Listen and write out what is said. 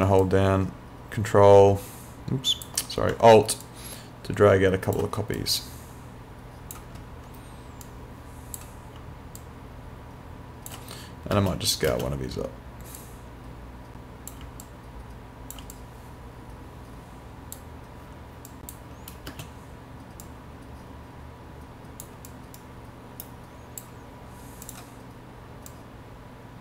hold down Alt to drag out a couple of copies. And I might just scale one of these up.